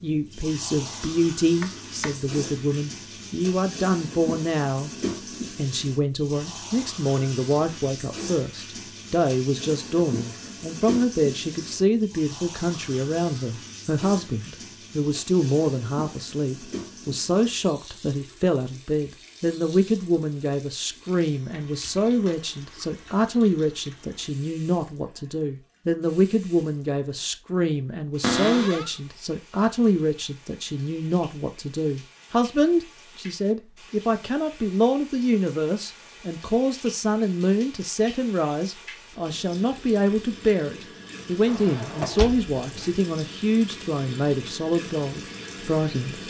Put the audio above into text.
"You piece of beauty," said the wicked woman, "you are done for now." And she went away. Next morning the wife woke up first. Day was just dawning, and from her bed she could see the beautiful country around her. Her husband, who was still more than half asleep, was so shocked that he fell out of bed. Then the wicked woman gave a scream and was so wretched, so utterly wretched, that she knew not what to do. Then the wicked woman gave a scream and was so wretched, so utterly wretched, that she knew not what to do. "Husband," she said, "if I cannot be Lord of the universe and cause the sun and moon to set and rise, I shall not be able to bear it." He went in and saw his wife sitting on a huge throne made of solid gold. Frightened,